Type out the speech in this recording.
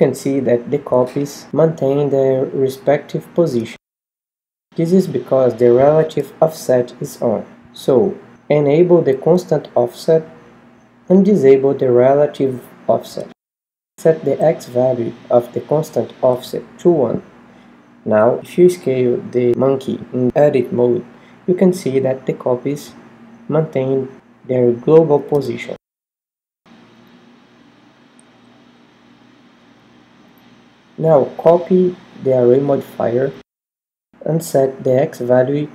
You can see that the copies maintain their respective position. This is because the relative offset is on. So, enable the constant offset and disable the relative offset. Set the x value of the constant offset to 1. Now, if you scale the monkey in edit mode, you can see that the copies maintain their global position. Now copy the array modifier and set the x value